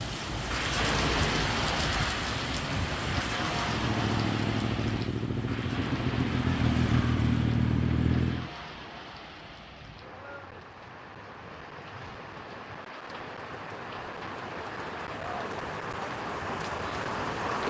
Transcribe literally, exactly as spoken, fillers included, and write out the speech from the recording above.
(no speech)